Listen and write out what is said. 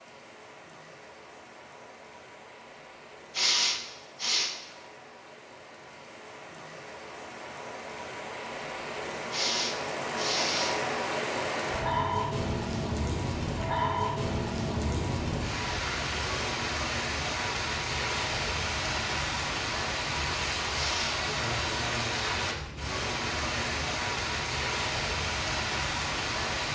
(no speech)